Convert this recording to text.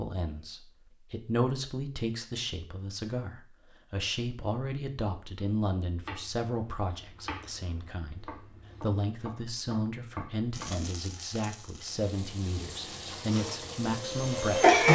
ends. It noticeably takes the shape of a cigar, a shape already adopted in London for several projects of the same kind. The length of this cylinder from end to end is exactly 70 meters, and its maximum breadth